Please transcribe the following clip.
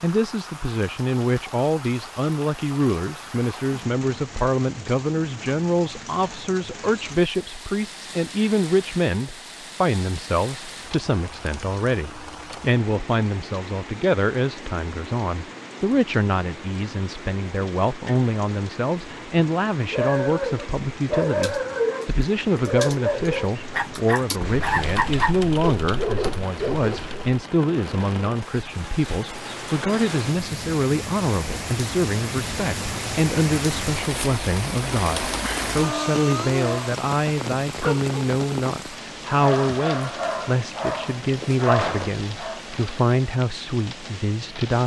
And this is the position in which all these unlucky rulers, ministers, members of parliament, governors, generals, officers, archbishops, priests, and even rich men find themselves to some extent already, and will find themselves altogether as time goes on. The rich are not at ease in spending their wealth only on themselves and lavish it on works of public utility. The position of a government official or of a rich man is no longer, as it once was, and still is among non-Christian peoples, regarded as necessarily honorable and deserving of respect, and under the special blessing of God, so subtly veiled that I thy coming know not, how or when, lest it should give me life again, to find how sweet it is to die.